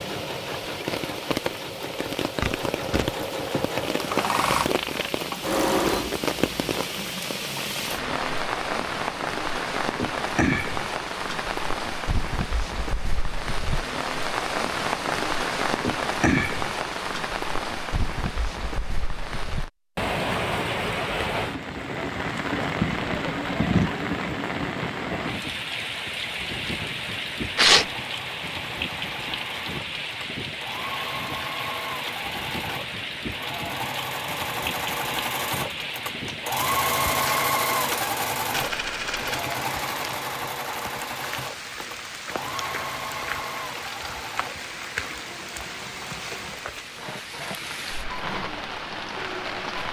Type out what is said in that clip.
(no speech)